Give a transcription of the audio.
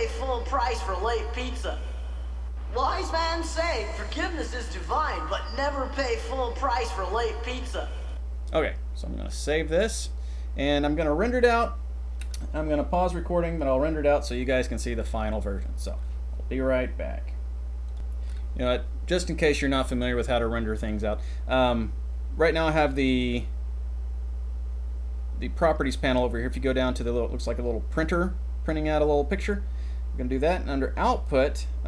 Full price for late pizza. Wise man saying forgiveness is divine, but never pay full price for late pizza. Okay, so I'm going to save this, and I'm going to render it out. I'm going to pause recording, but I'll render it out so you guys can see the final version. So I'll be right back. You know, just in case you're not familiar with how to render things out, right now I have the properties panel over here. If you go down to the little, looks like a little printer printing out a little picture. I'm going to do that, and under output